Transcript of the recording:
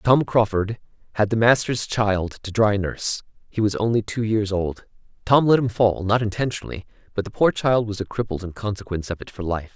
Tom Crawford had the master's child to dry nurse. He was only 2 years old. Tom let him fall, not intentionally, but the poor child was a crippled in consequence of it for life.